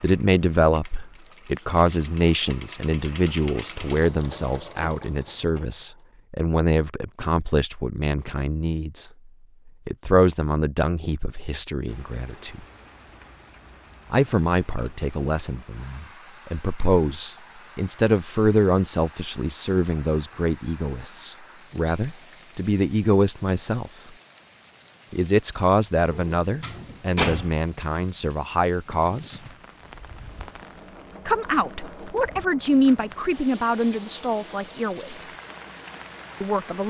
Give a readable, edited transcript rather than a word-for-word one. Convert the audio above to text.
that it may develop, it causes nations and individuals to wear themselves out in its service, and when they have accomplished what mankind needs, it throws them on the dung heap of history and gratitude. I, for my part, take a lesson from them, and propose, instead of further unselfishly serving those great egoists, rather to be the egoist myself. Is its cause that of another, and does mankind serve a higher cause? Come out! Whatever do you mean by creeping about under the stalls like earwigs? The work of a